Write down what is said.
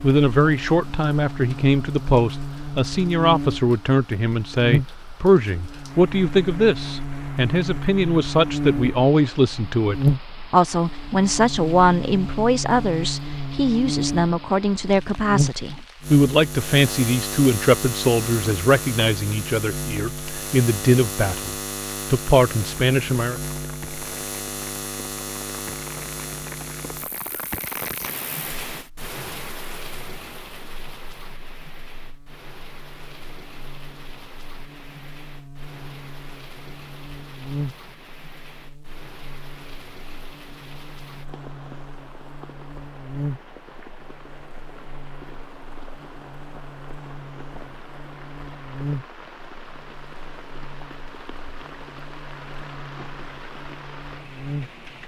Within a very short time after he came to the post, a senior officer would turn to him and say, "Pershing, what do you think of this?" And his opinion was such that we always listened to it. Also, when such a one employs others, he uses them according to their capacity. We would like to fancy these two intrepid soldiers as recognizing each other here in the din of battle. Took part in Spanish-American.